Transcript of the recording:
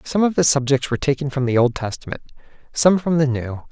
Some of the subjects were taken from the Old Testament, some from the New,